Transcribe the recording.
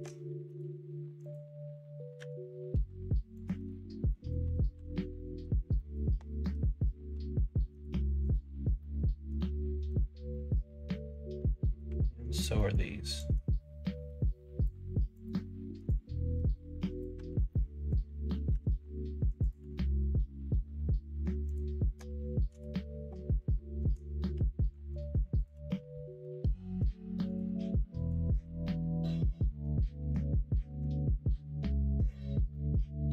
And so are these.